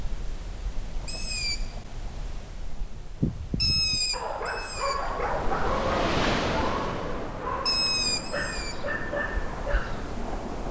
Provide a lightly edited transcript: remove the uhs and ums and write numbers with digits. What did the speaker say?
(no speech)